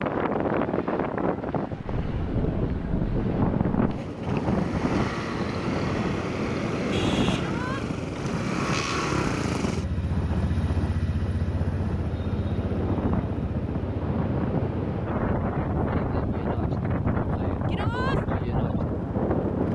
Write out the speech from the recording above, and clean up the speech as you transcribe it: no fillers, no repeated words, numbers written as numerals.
(no speech)